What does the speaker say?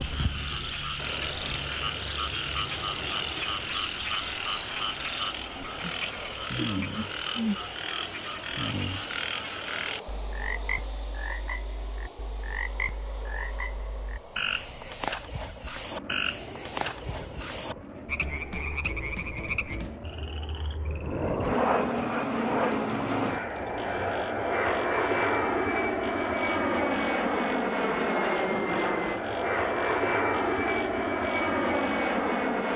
(no speech)